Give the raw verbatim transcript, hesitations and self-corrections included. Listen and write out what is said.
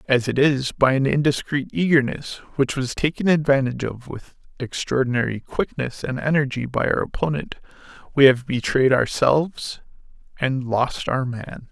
as it is by an indiscreet eagerness, which was taken advantage of with extraordinary quickness and energy by our opponent. We have betrayed ourselves and lost our man.